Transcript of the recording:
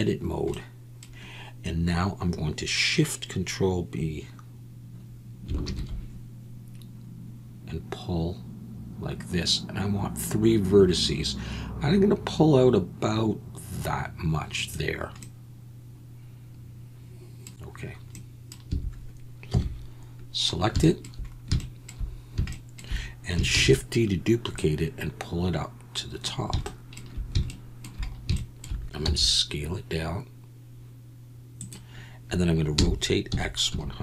edit mode. And now I'm going to Shift Control B and pull like this. And I want 3 vertices. I'm going to pull out about that much there. Okay. Select it and Shift D to duplicate it and pull it up to the top. I'm going to scale it down. And then I'm going to rotate X 100.